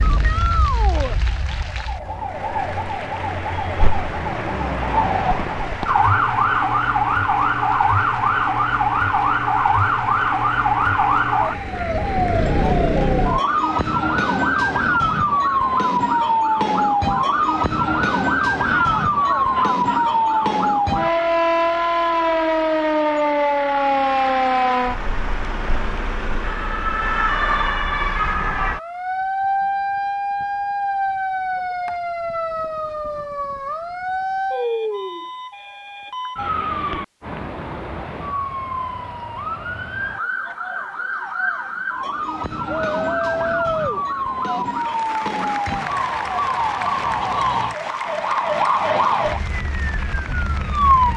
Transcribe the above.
(no speech)